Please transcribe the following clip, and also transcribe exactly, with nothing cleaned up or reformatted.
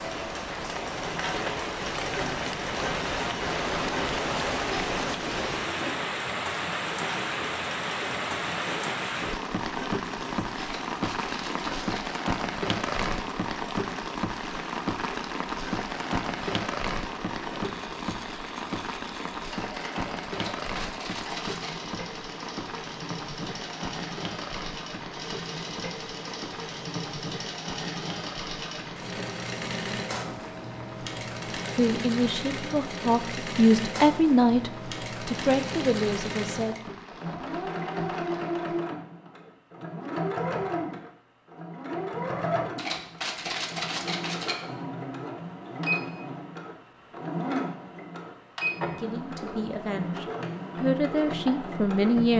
Who in the shape of a hawk used every night to break the windows of her cell. Beginning to be avenged, herded their sheep for many years.